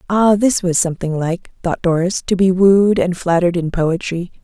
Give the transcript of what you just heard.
Ah, this was something like, thought Doris, to be wooed and flattered in poetry.